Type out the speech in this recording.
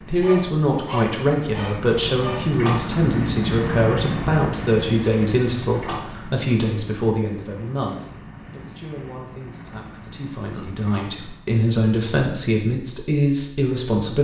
Periods were not quite regular, but show a curious tendency to occur at about 30 days interval, a few days before the end of every month. It was during one of these attacks that he finally died. In his own defense, he admits his irresponsibility